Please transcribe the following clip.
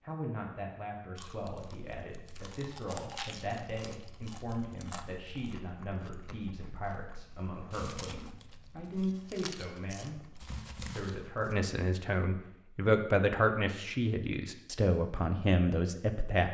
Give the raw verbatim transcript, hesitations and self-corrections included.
How would not that laughter swell if he added that this girl had that day informed him that she did not number thieves and pirates among her queen. "I didn't say so, ma'am." There was a tartness in his tone, evoked by the tartness she had used, to bestow upon him those epithets